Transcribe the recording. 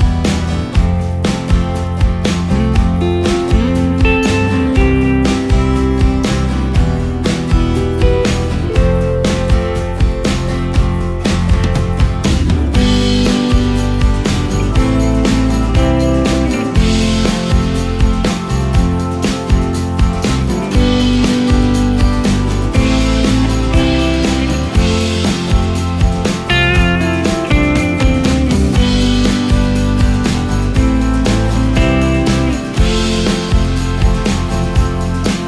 (no speech)